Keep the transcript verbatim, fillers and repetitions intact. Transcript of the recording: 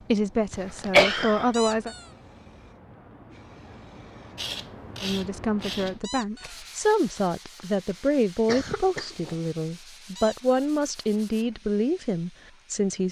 it is better, so for otherwise your discomfiture at the bank. Some thought that the brave boy boasted a little, but one must indeed believe him, since he